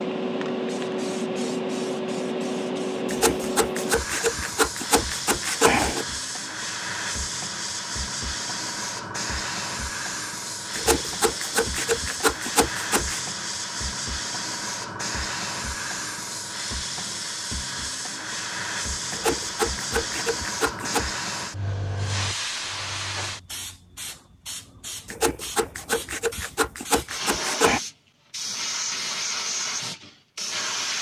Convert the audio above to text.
(no speech)